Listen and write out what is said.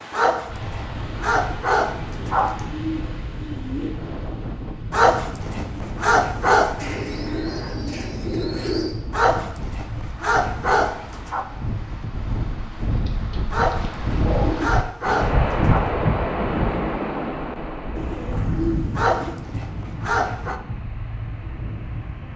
(no speech)